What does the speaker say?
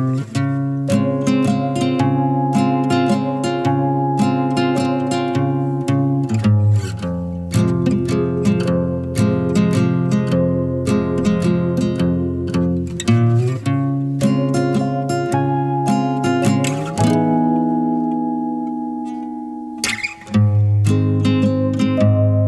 (no speech)